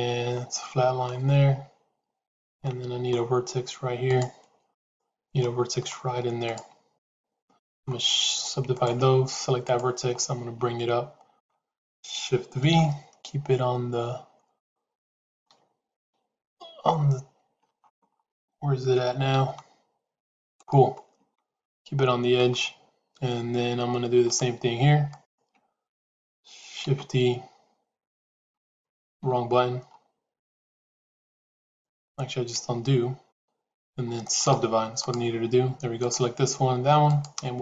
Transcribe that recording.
And it's a flat line there. And then I need a vertex right here. Need a vertex right in there. I'm going to subdivide those, select that vertex. I'm going to bring it up. Shift V, keep it on the where's it at now? Cool. Keep it on the edge. And then I'm going to do the same thing here. Shift D, wrong button. Actually, I just undo and then subdivide. That's what I needed to do. There we go. Select this one and that one, and